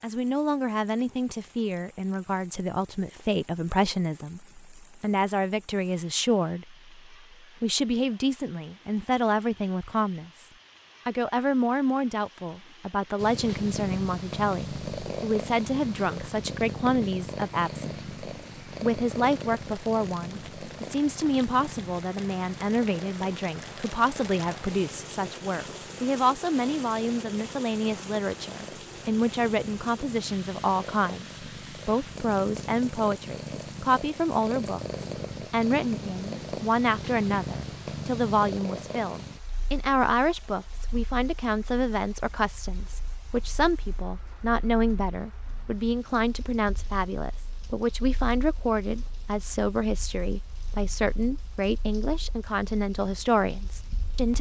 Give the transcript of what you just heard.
As we no longer have anything to fear in regard to the ultimate fate of Impressionism, and as our victory is assured, we should behave decently and settle everything with calmness. I grow ever more and more doubtful about the legend concerning Monticelli, who is said to have drunk such great quantities of absinthe. With his life work before one, it seems to me impossible that a man enervated by drink could possibly have produced such work. We have also many volumes of miscellaneous literature, in which are written compositions of all kinds, both prose and poetry, copied from older books, and written in, one after another, till the volume was filled. In our Irish books we find accounts of events or customs, which some people, not knowing better, would be inclined to pronounce fabulous, but which we find recorded as sober history by certain great English and continental historians.